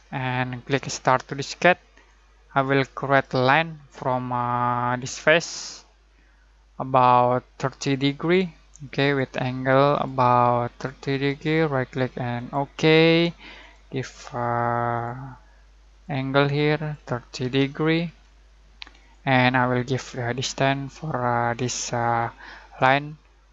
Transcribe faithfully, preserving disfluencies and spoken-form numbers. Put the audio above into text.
and click start to diskette. I will create a line from uh, this face about thirty degree, okay, with angle about thirty degree. Right click and okay, give uh, angle here thirty degree, and I will give uh, distance for uh, this uh, line